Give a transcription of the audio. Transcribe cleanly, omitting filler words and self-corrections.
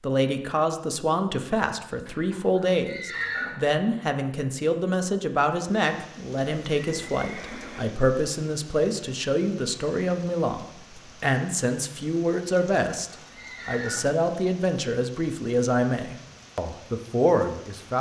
The lady caused the swan to fast for 3 full days. Then, having concealed the message about his neck, let him take his flight. I purpose in this place to show you the story of Milon, and since few words are best, I will set out the adventure as briefly as I may. The ford is